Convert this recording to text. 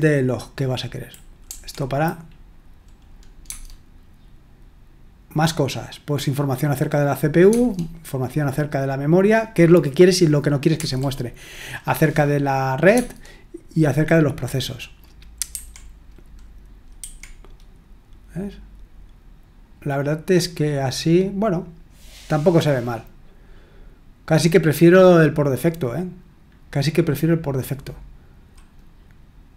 de log que vas a querer. Esto para más cosas, pues información acerca de la CPU, información acerca de la memoria, qué es lo que quieres y lo que no quieres que se muestre, acerca de la red y acerca de los procesos. ¿Ves? La verdad es que así, bueno, tampoco se ve mal. Casi que prefiero el por defecto, Casi que prefiero el por defecto.